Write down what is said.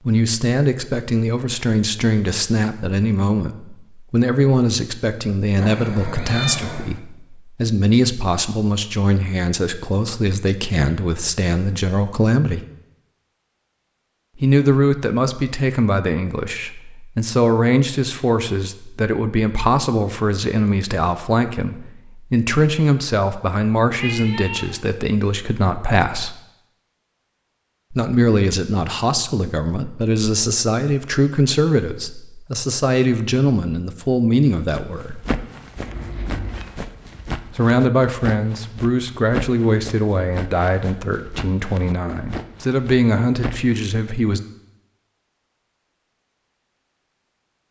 When you stand expecting the overstrained string to snap at any moment, when everyone is expecting the inevitable catastrophe, as many as possible must join hands as closely as they can to withstand the general calamity. He knew the route that must be taken by the English, and so arranged his forces that it would be impossible for his enemies to outflank him, entrenching himself behind marshes and ditches that the English could not pass. Not merely is it not hostile to government, but it is a society of true conservatives, a society of gentlemen in the full meaning of that word. Surrounded by friends, Bruce gradually wasted away and died in 1329. Instead of being a hunted fugitive, he was